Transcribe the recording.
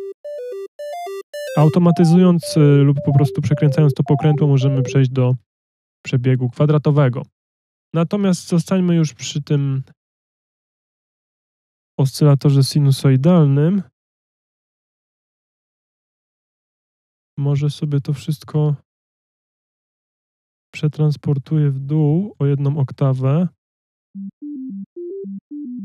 Automatyzując lub po prostu przekręcając to pokrętło możemy przejść do przebiegu kwadratowego. Natomiast zostańmy już przy tym oscylatorze sinusoidalnym. Może sobie to wszystko przetransportuję w dół o 1 oktawę.